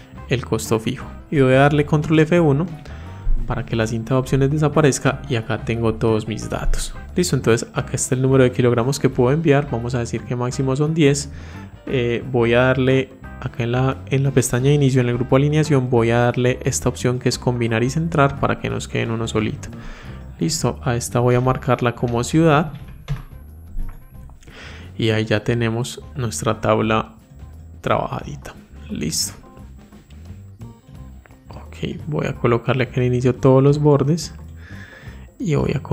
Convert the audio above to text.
el costo fijo. Y voy a darle control F1 para que la cinta de opciones desaparezca y acá tengo todos mis datos. Listo, entonces acá está el número de kilogramos que puedo enviar. Vamos a decir que máximo son 10. Voy a darle acá en la pestaña de inicio, en el grupo de alineación, voy a darle esta opción que es combinar y centrar para que nos queden uno solito. Listo, a esta voy a marcarla como ciudad y ahí ya tenemos nuestra tabla trabajadita. Listo. Ok, voy a colocarle acá en inicio todos los bordes y voy a